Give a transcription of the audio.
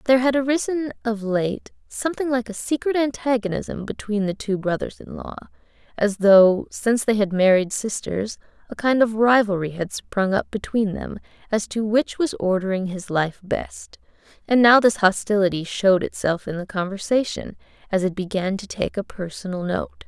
There had arisen of late something like a secret antagonism between the two brothers-in-law, as though, since they had married sisters, a kind of rivalry had sprung up between them as to which was ordering his life best. And now this hostility showed itself in the conversation, as it began to take a personal note.